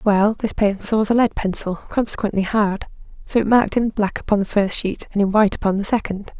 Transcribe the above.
Well, this pencil was a lead pencil, consequently hard, so it marked in black upon the first sheet and in white upon the second.